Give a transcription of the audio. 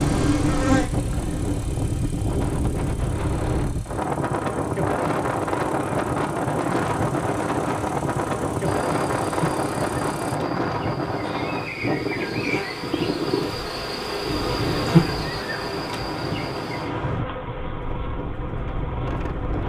(no speech)